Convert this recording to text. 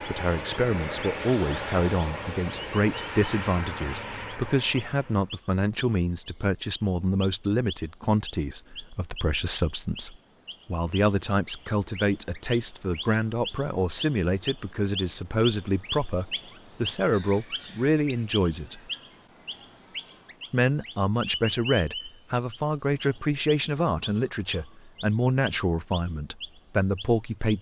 But her experiments were always carried on against great disadvantages because she had not the financial means to purchase more than the most limited quantities of the precious substance. While the other types cultivate a taste for the grand opera or simulate it because it is supposedly proper, the cerebral really enjoys it. Men are much better read, have a far greater appreciation of art and literature, and more natural refinement than the porky-pated